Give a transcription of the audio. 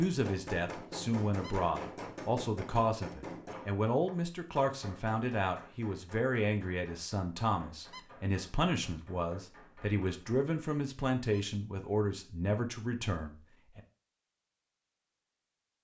News of his death soon went abroad, also the cause of it, and when old Mr. Clarkson found it out, he was very angry at his son Thomas, and his punishment was that he was driven from his plantation with orders never to return.